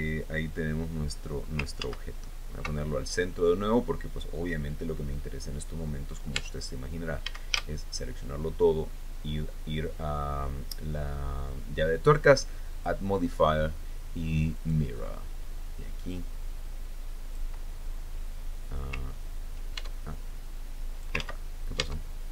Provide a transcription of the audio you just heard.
ahí tenemos nuestro objeto. Voy a ponerlo al centro de nuevo porque pues obviamente lo que me interesa en estos momentos, como usted se imaginará, es seleccionarlo todo, ir a la llave de tuercas, Add Modifier y Mirror. Y aquí ¿qué pasó?